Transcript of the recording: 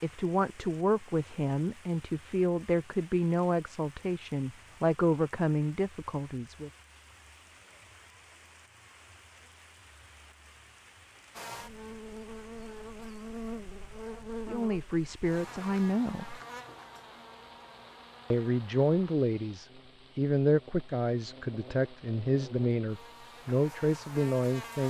if to want to work with him and to feel there could be no exaltation like overcoming difficulties with the only free spirits I know. They rejoined the ladies. Even their quick eyes could detect in his demeanor no trace of the annoying thing